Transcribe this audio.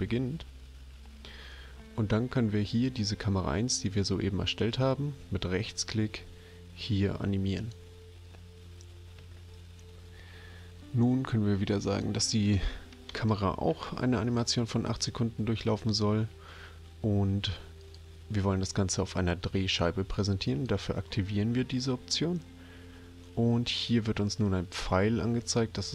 beginnt. Und dann können wir hier diese Kamera 1, die wir soeben erstellt haben, mit Rechtsklick hier animieren. Nun können wir wieder sagen, dass die Kamera auch eine Animation von 8 Sekunden durchlaufen soll. Und wir wollen das Ganze auf einer Drehscheibe präsentieren. Dafür aktivieren wir diese Option. Und hier wird uns nun ein Pfeil angezeigt. Das